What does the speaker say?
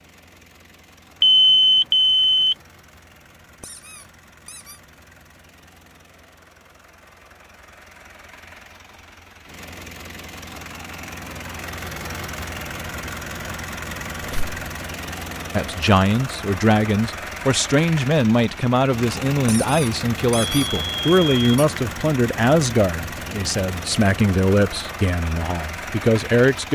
Perhaps giants or dragons or strange men might come out of this inland ice and kill our people. Surely you must have plundered Asgard, they said, smacking their lips again in the hall, because Eric's